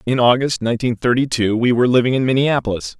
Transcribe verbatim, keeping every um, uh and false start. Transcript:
In August nineteen thirty-two, we were living in Minneapolis.